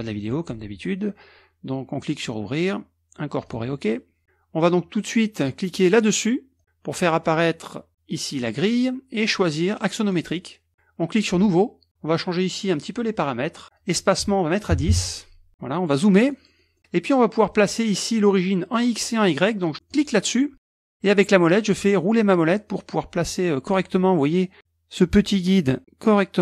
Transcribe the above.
de la vidéo comme d'habitude. Donc on clique sur ouvrir, incorporer OK. On va donc tout de suite cliquer là-dessus pour faire apparaître ici la grille et choisir axonométrique. On clique sur nouveau, on va changer ici un petit peu les paramètres. Espacement on va mettre à 10. Voilà, on va zoomer. Et puis on va pouvoir placer ici l'origine en X et en Y, donc je clique là-dessus. Et avec la molette, je fais rouler ma molette pour pouvoir placer correctement, vous voyez, ce petit guide correctement